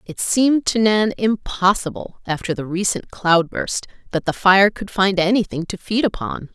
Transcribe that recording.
It seemed to Nan impossible, after the recent cloudburst, that the fire could find anything to feed upon.